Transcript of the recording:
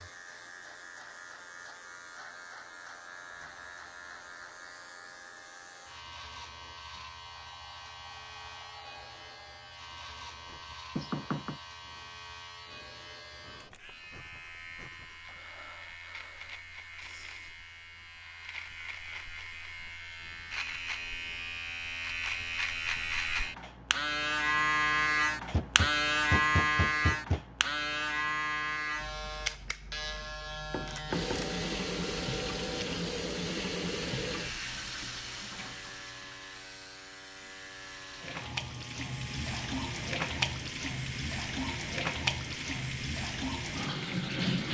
(no speech)